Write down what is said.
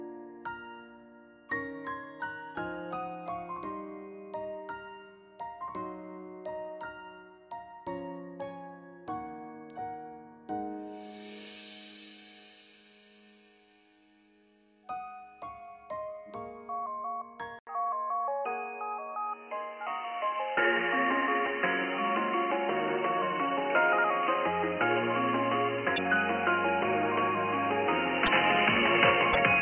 (no speech)